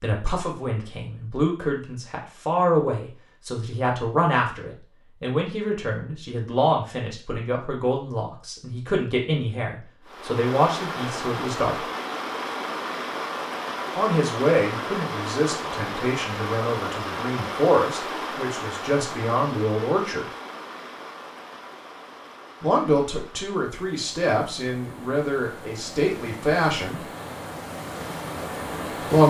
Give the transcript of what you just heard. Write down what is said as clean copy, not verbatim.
Then a puff of wind came and blew Curdken's hat far away, so that he had to run after it. And when he returned, she had long finished putting up her golden locks, and he couldn't get any hair. So they watched the geese till it was dark. On his way, he couldn't resist the temptation to run over to the green forest, which was just beyond the old orchard. Longbill took 2 or 3 steps in rather a stately fashion.